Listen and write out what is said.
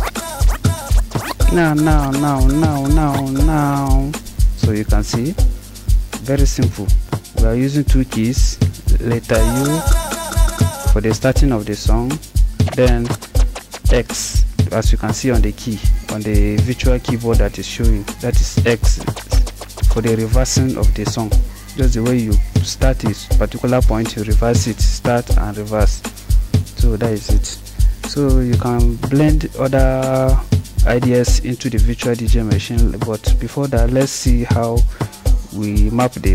Now. So you can see, very simple. We are using 2 keys, letter U for the starting of the song, then X, as you can see on the key, on the virtual keyboard that is showing, that is X for the reversing of the song. Just the way you start a particular point, you reverse it, start and reverse. So that is it. So you can blend other ideas into the virtual DJ machine, but before that, let's see how we map the